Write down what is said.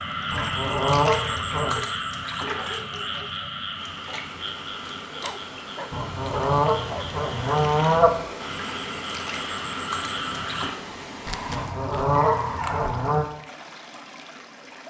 (no speech)